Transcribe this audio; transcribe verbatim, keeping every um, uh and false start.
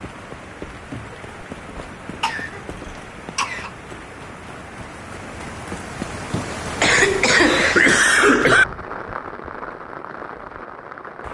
(no speech)